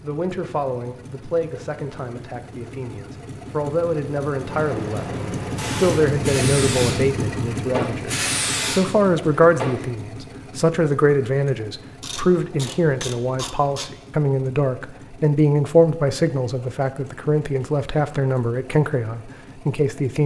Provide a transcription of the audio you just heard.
The winter following, the plague a second time attacked the Athenians, for although it had never entirely left, still there had been a notable abatement in its ravages. So far as regards the Athenians, such are the great advantages proved inherent in a wise policy, coming in the dark, and being informed by signals of the fact that the Corinthians left half their number at Kenkreon, in case the Athenians